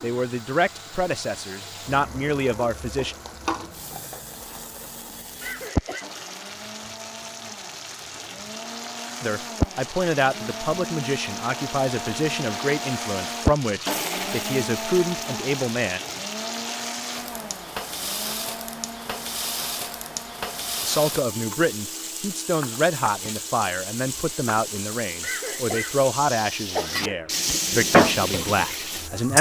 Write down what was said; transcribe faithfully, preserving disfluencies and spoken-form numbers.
They were the direct predecessors, not merely of our physician. I pointed out that the public magician occupies a position of great influence from which, if he is a prudent and able man, Salka of New Britain heat stones red hot in the fire and then put them out in the rain, or they throw hot ashes into the air. Victory shall be black, as an